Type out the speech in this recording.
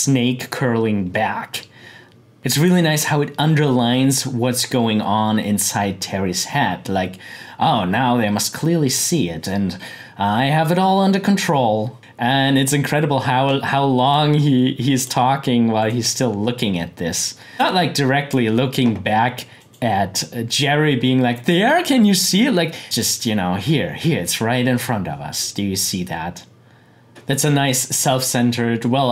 snake curling back. It's really nice how it underlines what's going on inside Terry's head. Like, oh, now they must clearly see it, and I have it all under control. And it's incredible how long he's talking while he's still looking at this. Not like directly looking back at Jerry being like, there, can you see it? Like, just, you know, here, it's right in front of us. Do you see that? That's a nice self-centered, well